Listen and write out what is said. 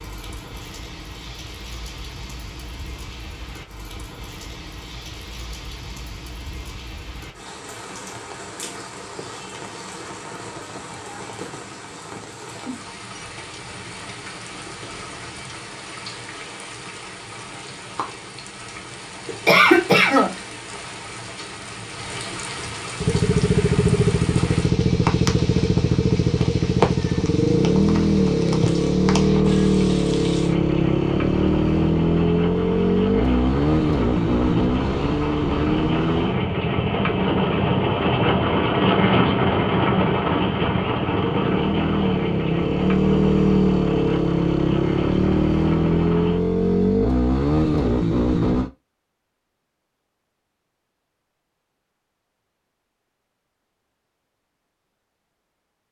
(no speech)